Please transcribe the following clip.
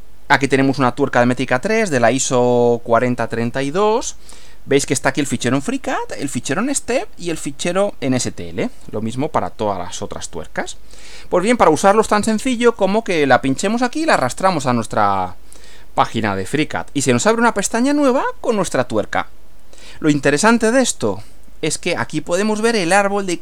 Aquí tenemos una tuerca de métrica 3 de la ISO 4032. Veis que está aquí el fichero en FreeCAD, el fichero en STEP y el fichero en STL. Lo mismo para todas las otras tuercas. Pues bien, para usarlo es tan sencillo como que la pinchemos aquí y la arrastramos a nuestra página de FreeCAD. Y se nos abre una pestaña nueva con nuestra tuerca. Lo interesante de esto es que aquí podemos ver el árbol de